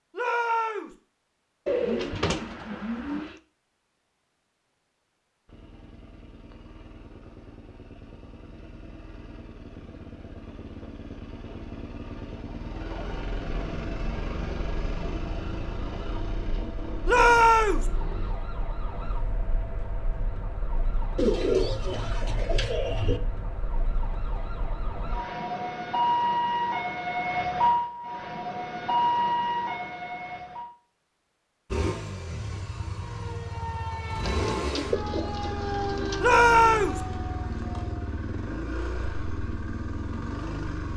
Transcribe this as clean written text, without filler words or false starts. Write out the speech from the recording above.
(no speech)